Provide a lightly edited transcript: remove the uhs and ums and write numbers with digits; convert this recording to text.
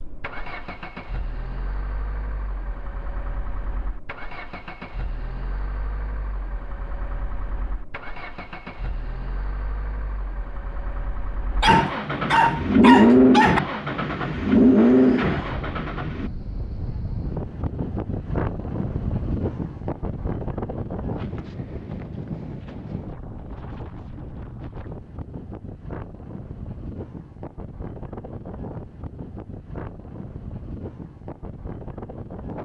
(no speech)